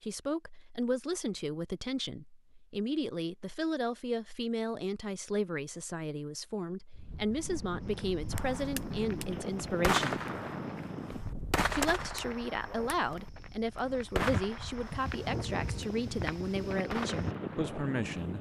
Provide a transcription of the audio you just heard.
He spoke and was listened to with attention. Immediately, the Philadelphia Female Anti-Slavery Society was formed, and Mrs. Mott became its president and its inspiration. She liked to read aloud, and if others were busy, she would copy extracts to read to them when they were at leisure. With permission,